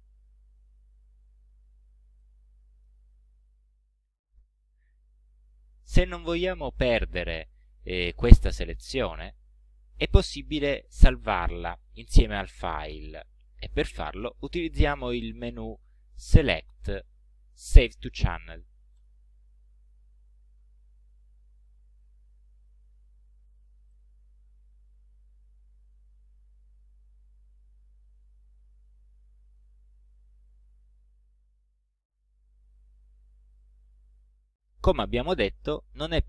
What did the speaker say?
Se non vogliamo perdere questa selezione, è possibile salvarla insieme al file e per farlo utilizziamo il menu Select Save to Channel. Come abbiamo detto, non è